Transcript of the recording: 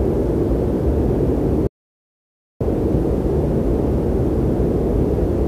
(no speech)